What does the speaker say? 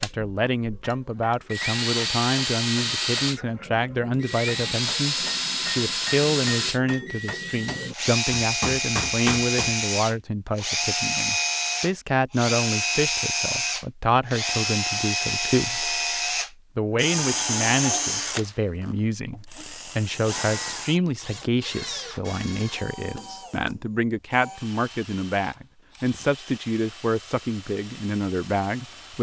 after letting it jump about for some little time to amuse the kittens and attract their undivided attention, she would kill and return it to the stream, jumping after it and playing with it in the water to entice the kittens in. This cat not only fished herself, but taught her children to do so too. The way in which she managed this was very amusing, and shows how extremely sagacious feline nature is. Man, to bring a cat to market in a bag, and substitute it for a sucking pig in another bag,